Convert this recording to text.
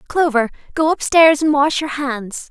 Clover, go upstairs and wash your hands.